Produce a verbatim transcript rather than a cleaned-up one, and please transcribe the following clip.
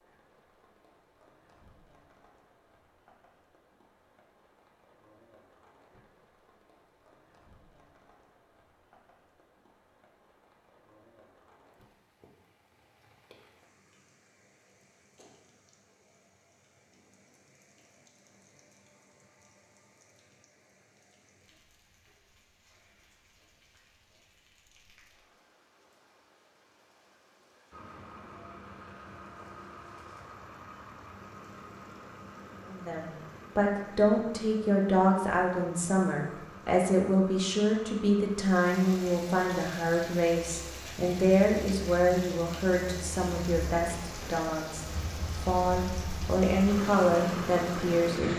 Them. But don't take your dogs out in summer, as it will be sure to be the time when you will find a hard race, and there is where you will hurt some of your best dogs, fawn or any color that appears in